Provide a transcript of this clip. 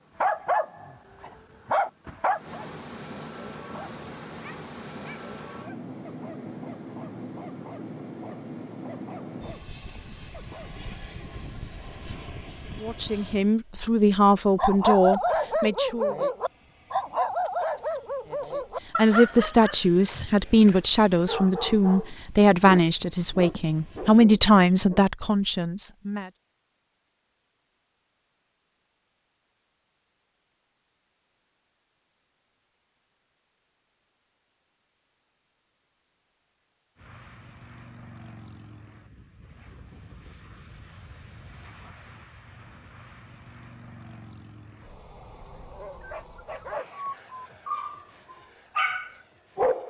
Watching him through the half-open door made sure, and as if the statues had been but shadows from the tomb, they had vanished at his waking. How many times had that conscience met?